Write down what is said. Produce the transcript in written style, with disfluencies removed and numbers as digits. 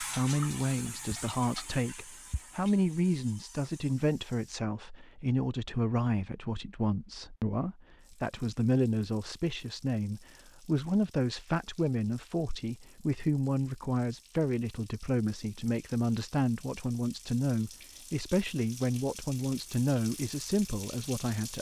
How many ways does the heart take? How many reasons does it invent for itself in order to arrive at what it wants? Roi, that was the milliner's auspicious name, was one of those fat women of 40 with whom one requires very little diplomacy to make them understand what one wants to know, especially when what one wants to know is as simple as what I had to